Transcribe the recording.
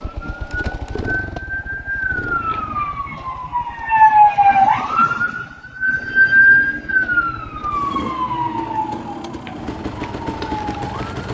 (no speech)